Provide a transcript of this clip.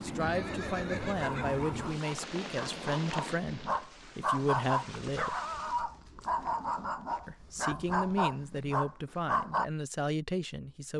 Strive to find a plan by which we may speak as friend to friend, if you would have me live. Seeking the means that he hoped to find, and the salutation he so